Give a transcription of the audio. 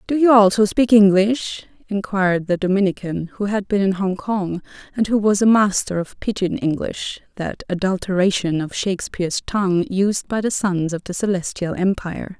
"Do you also speak English?" inquired the Dominican, who had been in Hong Kong and who was a master of Pidgin English, that adulteration of Shakespeare's tongue used by the sons of the Celestial Empire.